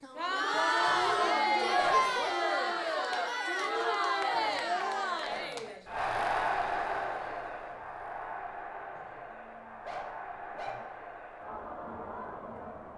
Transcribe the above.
(no speech)